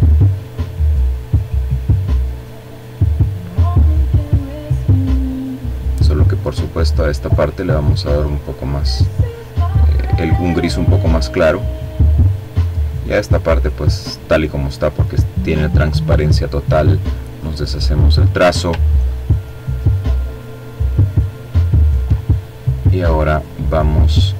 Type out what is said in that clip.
Solo que por supuesto a esta parte le vamos a dar un poco más, un gris un poco más claro, y a esta parte pues tal y como está, porque tiene transparencia total, nos deshacemos el trazo. Y ahora vamos